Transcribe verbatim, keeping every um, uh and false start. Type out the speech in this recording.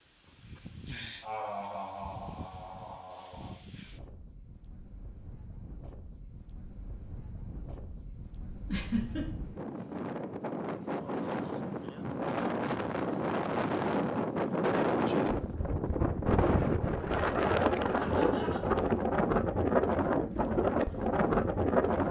(no speech)